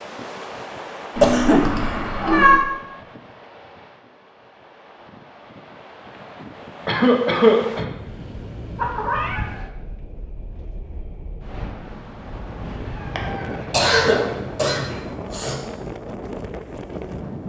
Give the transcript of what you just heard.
(no speech)